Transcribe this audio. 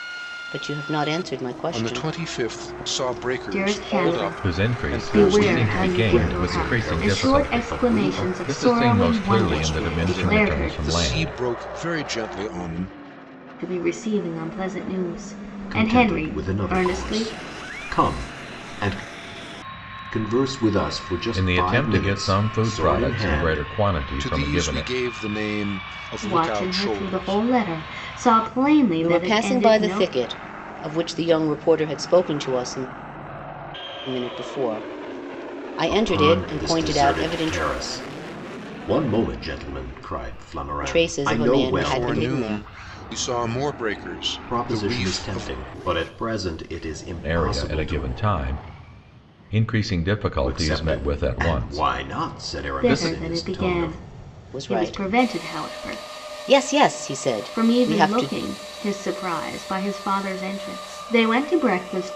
But you have not answered my question. On the 25th, saw breakers hold up. Whose increase was needing to be gained with increasing difficulty. This is seen most clearly in the diminishing returns from land. The sea broke very gently on them. To be receiving unpleasant news. And Henry, earnestly, come and converse with us for just 5 minutes. In the attempt to get some food products in greater quantities from a given we gave the name of Watching her through the whole letter, saw plainly that it passing by the thicket, of which the young reporter had spoken to us a minute before. I entered it and pointed out evident traces. One moment, gentlemen, cried Flamarant. Traces of a man who had been hidden there. We saw more breakers. Proposition is tempting, but at present it is impossible at a given time. Increasing difficulty is met with at once. Why not? Said Aramis in his tone. Was right. He was prevented, however. Yes, yes, he said. From even looking his surprise by his father's entrance. They went to breakfast